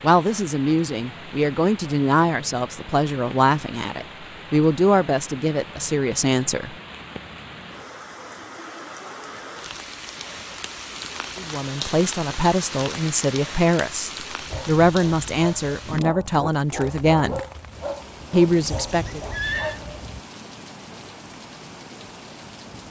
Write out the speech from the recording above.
While this is amusing, we are going to deny ourselves the pleasure of laughing at it. We will do our best to give it a serious answer. A woman placed on a pedestal in the city of Paris. The Reverend must answer or never tell an untruth again. Hebrews expected